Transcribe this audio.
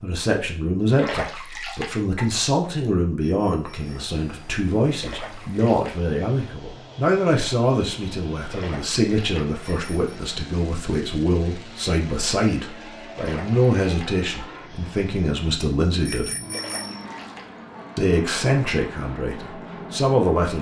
The reception room was empty, but from the consulting room beyond came the sound of two voices, not very amicable. Now that I saw the Smeaton letter and the signature of the first witness to Gilverthwaite's will side by side, I had no hesitation in thinking as Mr. Lindsay did. The eccentric handwriting. Some of the letters